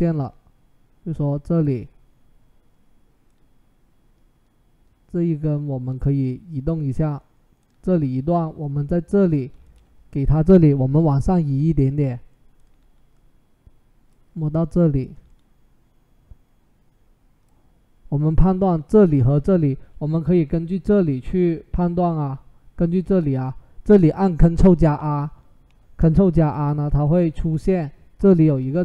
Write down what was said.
变了，就说这里这一根我们可以移动一下，这里一段，我们在这里给它这里我们往上移一点点，摸到这里，我们判断这里和这里，我们可以根据这里去判断啊，根据这里啊，这里按 Ctrl+R，Ctrl+R 呢，它会出现这里有一个